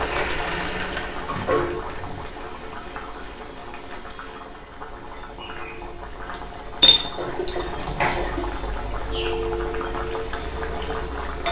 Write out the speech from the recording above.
(no speech)